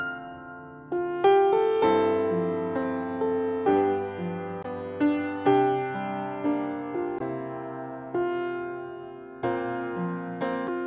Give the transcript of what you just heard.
(no speech)